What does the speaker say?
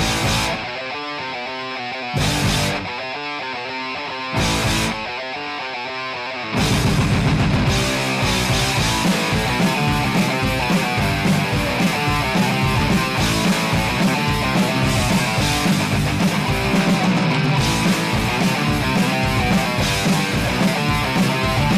(no speech)